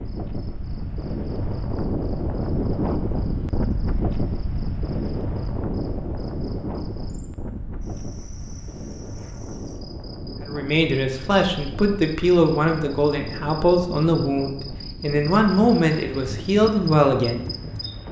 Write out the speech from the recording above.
And remade it as flesh and put the peel of one of the golden apples on the wound, and in one moment it was healed and well again.